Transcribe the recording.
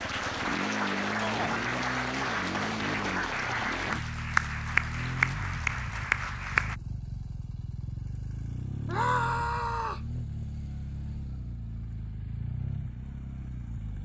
(no speech)